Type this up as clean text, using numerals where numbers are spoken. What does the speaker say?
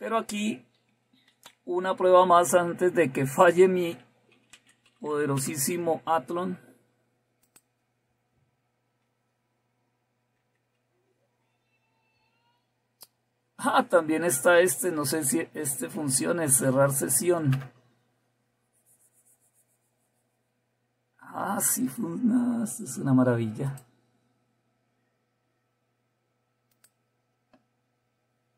Pero aquí una prueba más antes de que falle mi poderosísimo Athlon. También está este, no sé si este funciona, es cerrar sesión. Sí, no, esto es una maravilla.